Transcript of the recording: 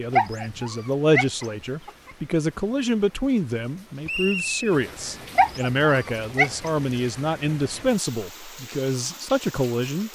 the other branches of the legislature because a collision between them may prove serious. In America, this harmony is not indispensable because such a collision